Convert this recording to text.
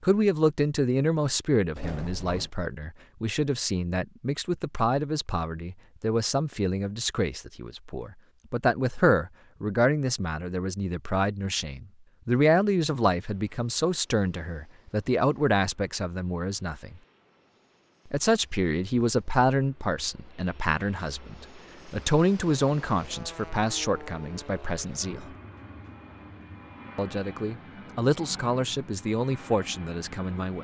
Could we have looked into the innermost spirit of him and his life's partner, we should have seen that, mixed with the pride of his poverty, there was some feeling of disgrace that he was poor, but that with her, regarding this matter, there was neither pride nor shame. The realities of life had become so stern to her that the outward aspects of them were as nothing. At such period he was a pattern parson and a pattern husband, atoning to his own conscience for past shortcomings by present zeal. Apologetically, a little scholarship is the only fortune that has come in my way.